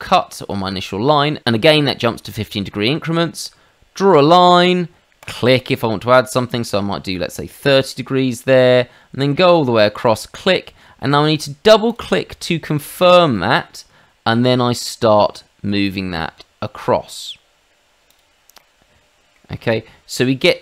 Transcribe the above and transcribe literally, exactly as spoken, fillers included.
cut on my initial line, and again that jumps to fifteen degree increments. Draw a line, click if I want to add something, so I might do, let's say, thirty degrees there, and then go all the way across, click, and now I need to double click to confirm that, and then I start moving that across. Okay, so we get